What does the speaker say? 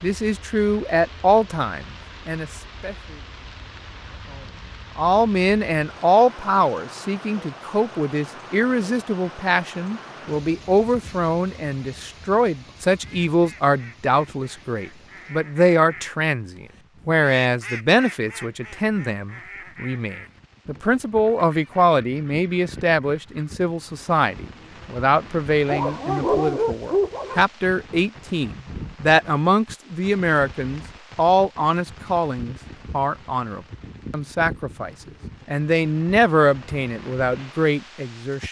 This is true at all times, and especially all men and all powers seeking to cope with this irresistible passion will be overthrown and destroyed. Such evils are doubtless great, but they are transient, whereas the benefits which attend them remain. The principle of equality may be established in civil society without prevailing in the political world. Chapter 18. That amongst the Americans all honest callings are honorable. Some sacrifices, and they never obtain it without great exertion.